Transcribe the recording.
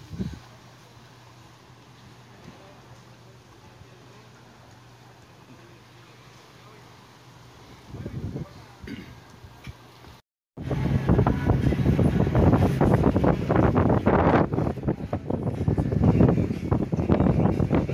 (no speech)